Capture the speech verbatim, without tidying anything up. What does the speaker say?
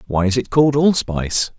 Why is it called allspice?